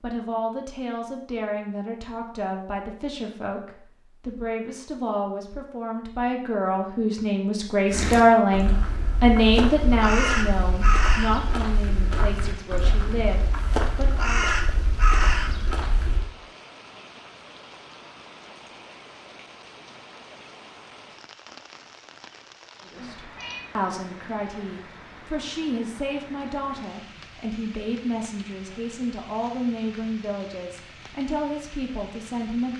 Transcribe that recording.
But of all the tales of daring that are talked of by the fisher folk, the bravest of all was performed by a girl whose name was Grace Darling, a name that now is known not only in the places where she lived, but "1,000," cried he, "for she has saved my daughter." And he bade messengers hasten to all the neighboring villages, and tell his people to send him a